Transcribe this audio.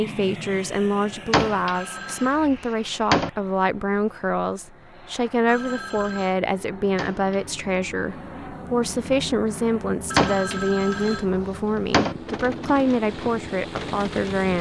features and large blue eyes, smiling through a shock of light brown curls, shaken over the forehead as it bent above its treasure, bore sufficient resemblance to those of the young gentleman before me to proclaim it a portrait of Arthur Grant.